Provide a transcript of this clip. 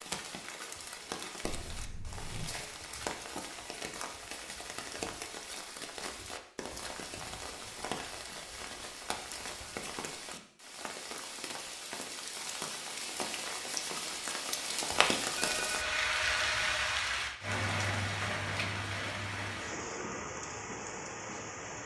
(no speech)